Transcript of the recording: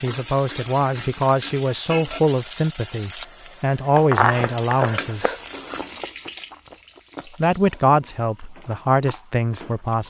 He supposed it was because she was so full of sympathy, and always made allowances. That with God's help the hardest things were possible.